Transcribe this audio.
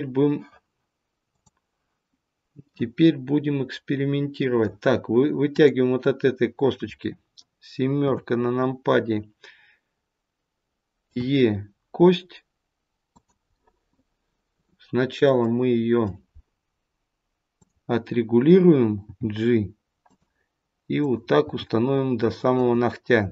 Теперь будем экспериментировать. Так, вытягиваем вот от этой косточки. 7 на нампаде. Е кость. Сначала мы ее отрегулируем G и вот так установим до самого ногтя.